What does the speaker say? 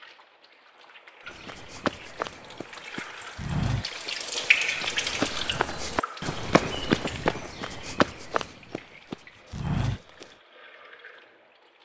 (no speech)